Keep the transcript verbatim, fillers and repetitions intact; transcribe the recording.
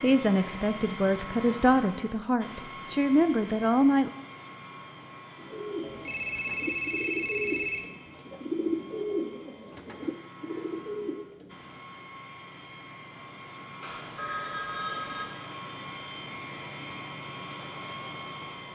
These unexpected words cut his daughter to the heart. She remembered that all night